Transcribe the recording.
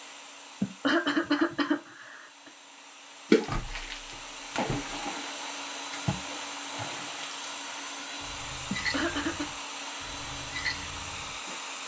(no speech)